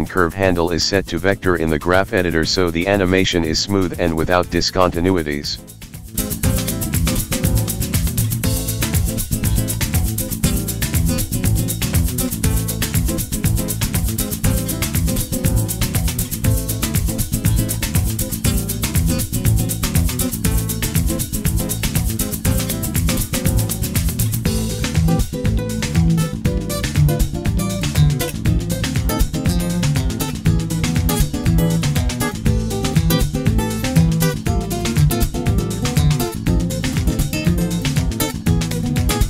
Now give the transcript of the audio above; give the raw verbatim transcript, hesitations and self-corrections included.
curve handle is set to vector in the graph editor, so the animation is smooth and without discontinuities.